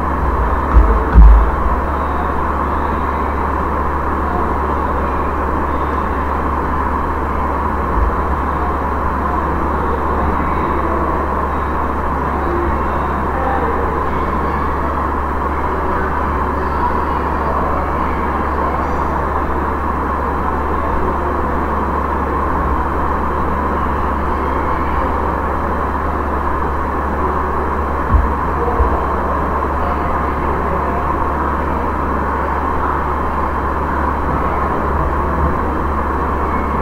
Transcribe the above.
(no speech)